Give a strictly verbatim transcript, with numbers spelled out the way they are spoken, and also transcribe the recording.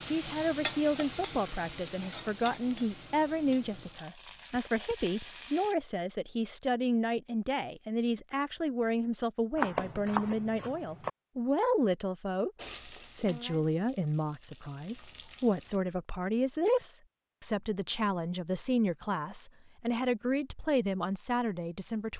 He's head over heels in football practice and has forgotten he ever knew Jessica. As for Hippie, Nora says that he's studying night and day and that he's actually worrying himself away by burning the midnight oil. "Well, little folks," said Julia in mock surprise, "what sort of a party is this?" Accepted the challenge of the senior class and had agreed to play them on Saturday, December